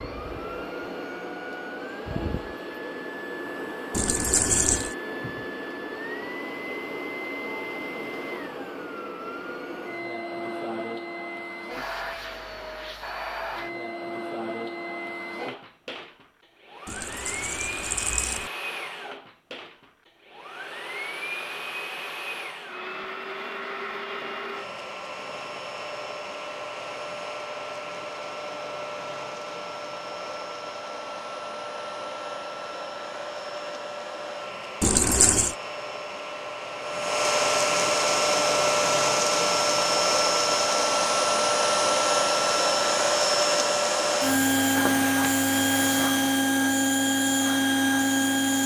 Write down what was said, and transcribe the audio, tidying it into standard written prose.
(no speech)